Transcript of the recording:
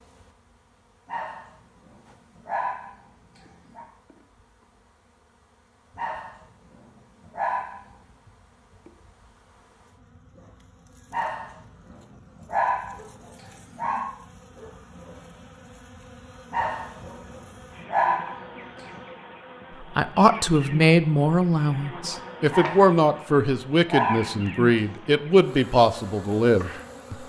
I ought to have made more allowance. If it were not for his wickedness and greed, it would be possible to live.